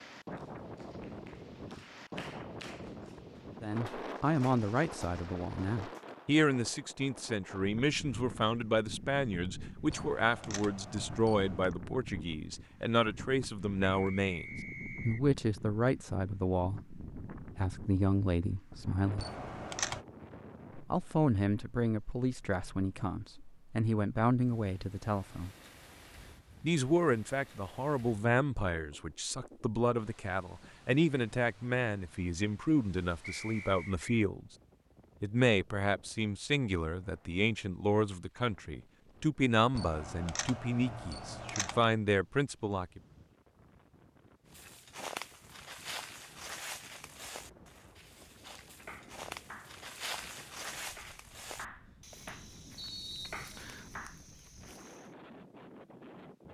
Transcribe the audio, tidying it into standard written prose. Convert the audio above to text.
Then, I am on the right side of the wall now. Here in the 16th century, missions were founded by the Spaniards, which were afterwards destroyed by the Portuguese, and not a trace of them now remains. And which is the right side of the wall? Asked the young lady, smiling. I'll phone him to bring a police dress when he comes. And he went bounding away to the telephone. These were, in fact, the horrible vampires which sucked the blood of the cattle, and even attack man if he is imprudent enough to sleep out in the fields. It may perhaps seem singular that the ancient lords of the country, Tupinambas and Tupiniquis, should find their principal occupation.